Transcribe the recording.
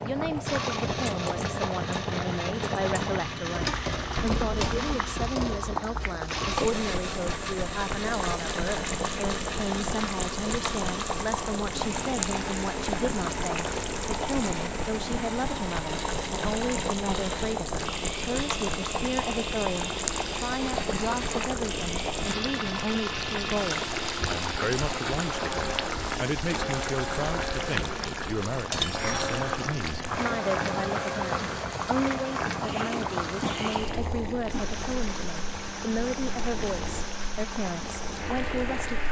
Your namesake of the poem was somewhat untimely age, if I recollect aright, and thought it worthy of 7 years in Elfland, as ordinary folk do of half an hour on upper earth. I was fain somehow to understand, less from what she said than from what she did not say, that Filmon, though she had loved her mother, had always been rather afraid of her. Hers was the spirit of Ithuriel, crying out for draughts of everything, and leaving only pure gold. I'm very much obliged to you, and it makes me feel proud to think that you Americans think so much of me. Neither could I look again, only waited for the melody which made every word like a poem to me. The melody of her voice. Their parents went to a rustic